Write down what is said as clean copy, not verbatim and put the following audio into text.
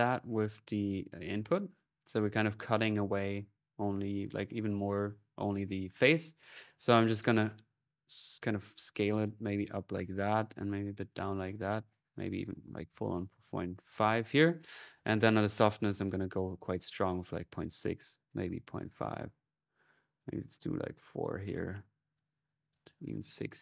that with the input. So we're kind of cutting away only, like even more, only the face. So I'm just gonna kind of scale it maybe up like that and maybe a bit down like that, maybe even like full on 0.5 here. And then on the softness, I'm gonna go quite strong with like 0.6, maybe 0.5. Maybe let's do like 4 here, even 6